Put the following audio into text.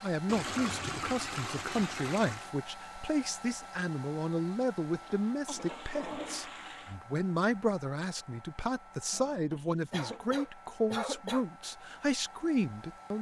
I am not used to the customs of country life, which place this animal on a level with domestic pets. And when my brother asked me to pat the side of one of these great coarse roots, I screamed.